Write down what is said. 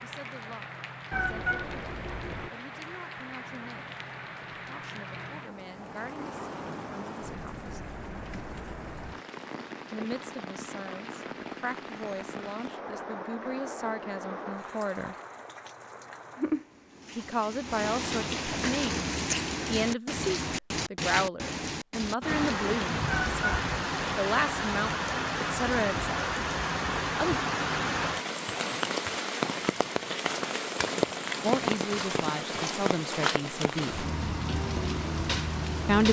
He said the luck. He said validity. But he did not pronounce her name. Caution of an older man guarding his secret from these accomplices. In the midst of this silence, a cracked voice launched this lugubrious sarcasm from the corridor. He calls it by all sorts of pet names. The End of the Seat, the Growler, the Mother in the Bloom, he snapped, the Last Mountain, etc., etc. Other people call it worse. More easily dislodged and seldom striking so deep. Found